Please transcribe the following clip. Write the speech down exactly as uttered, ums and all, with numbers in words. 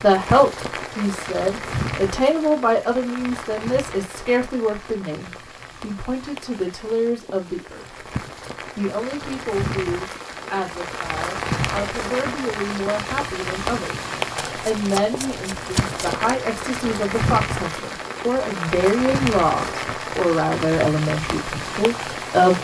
The help, he said, attainable by other means than this is scarcely worth the name. He pointed to the tillers of the earth. The only people who, as a class, are proverbially more happy than others. And then he instanced the high ecstasies of the fox hunter, or a varying law, or rather elementary principle, of